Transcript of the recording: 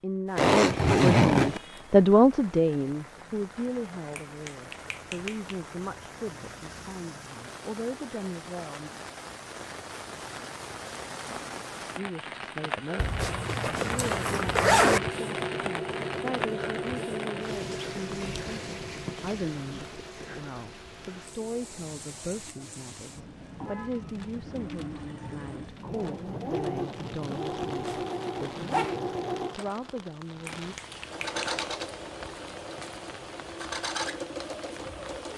In night, there dwelt a dame who was dearly held of war, for reasons the much good that was found in her, although the general realm we wished to slay them all. Either named well, for the story tells of both these matters, but it is the use and hint in this land to call the name of Dorothy. Throughout the realm there was